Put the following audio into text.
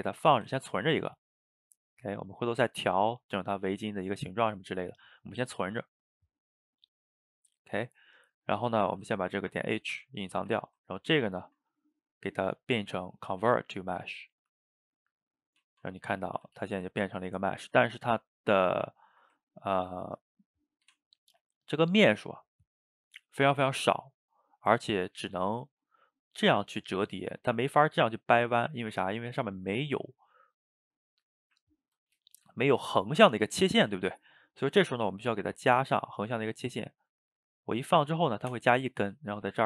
给它放着，先存着一个。OK， 我们回头再调这种它围巾的一个形状什么之类的，我们先存着。OK， 然后呢，我们先把这个点 H 隐藏掉，然后这个呢，给它变成 Convert to Mesh， 让你看到它现在就变成了一个 Mesh， 但是它的这个面数非常非常少，而且只能这样去折叠，它没法这样去掰弯，因为啥？因为上面没有横向的一个切线，对不对？所以这时候呢，我们需要给它加上横向的一个切线。我一放之后呢，它会加一根，然后在这儿。